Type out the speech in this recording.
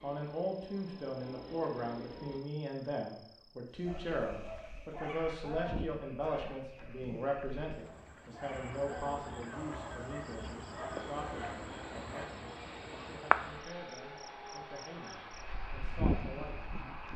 On an old tombstone in the foreground between me and them were two cherubs, but for those celestial embellishments being represented as having no possible use or resources, property, or metal, I compared them with the Hades and sought the light.